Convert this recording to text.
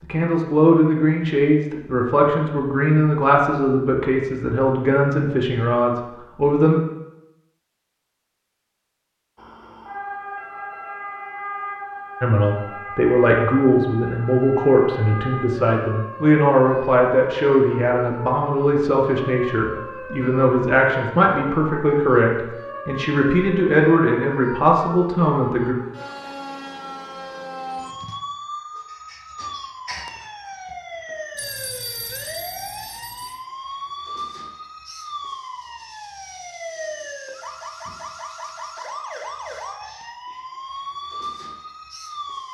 The candles glowed in the green shades. The reflections were green in the glasses of the bookcases that held guns and fishing rods. Over them, criminal. They were like ghouls with an immobile corpse in a tomb beside them. Leonora replied that showed he had an abominably selfish nature, even though his actions might be perfectly correct, and she repeated to Edward in every possible tone of the group.